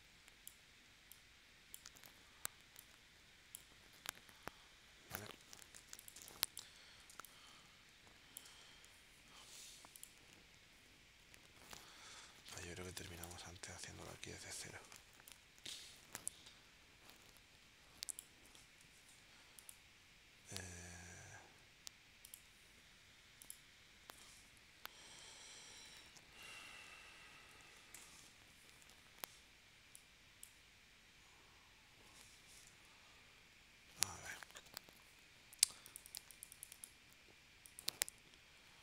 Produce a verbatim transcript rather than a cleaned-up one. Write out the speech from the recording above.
Vale. Ah, yo creo que terminamos antes haciéndolo aquí desde cero.